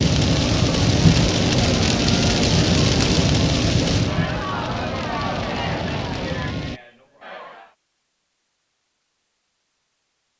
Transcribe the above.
(no speech)